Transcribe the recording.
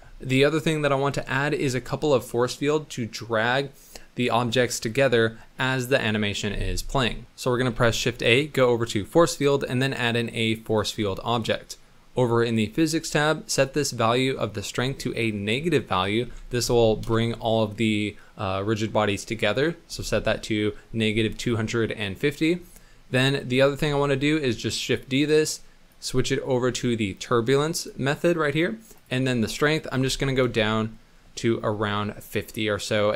The other thing that I want to add is a couple of force field to drag the objects together as the animation is playing. So we're going to press Shift A, go over to force field, and then add in a force field object. Over in the physics tab, set this value of the strength to a negative value. This will bring all of the rigid bodies together. So set that to negative 250. Then the other thing I want to do is just Shift D this, switch it over to the turbulence method right here. And then the strength, I'm just going to go down to around 50 or so.